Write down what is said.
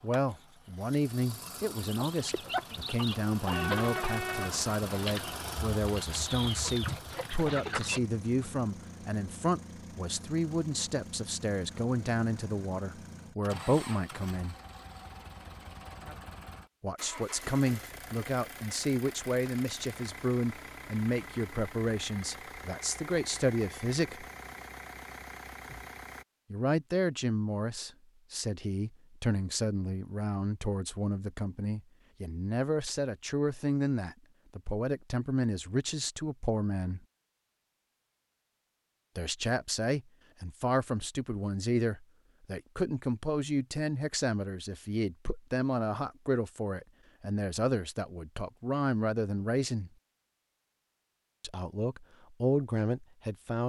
Well, one evening, it was in August, I came down by a narrow path to the side of a lake where there was a stone seat put up to see the view from, and in front was 3 wooden steps of stairs going down into the water where a boat might come in. Watch what's coming, look out and see which way the mischief is brewing and make your preparations. That's the great study of physic. "You're right there, Jim Morris," said he, turning suddenly round towards one of the company. "You never said a truer thing than that. The poetic temperament is riches to a poor man." "There's chaps, and far from stupid ones either, that couldn't compose you 10 hexameters if ye'd put them on a hot griddle for it, and there's others that would talk rhyme rather than raisin." Outlook, old Grammont had found